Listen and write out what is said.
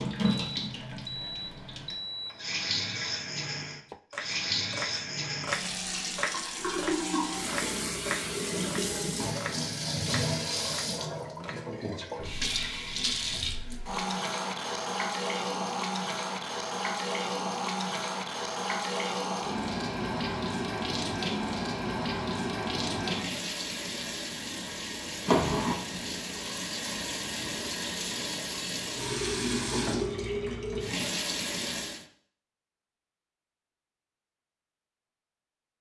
(no speech)